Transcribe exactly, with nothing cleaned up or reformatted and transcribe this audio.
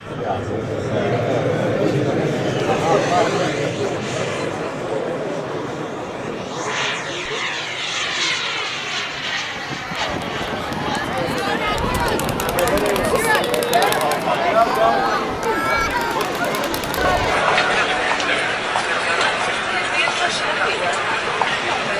(no speech)